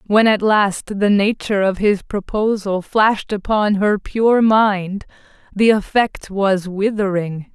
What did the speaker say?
When at last the nature of his proposal flashed upon her pure mind, the effect was withering.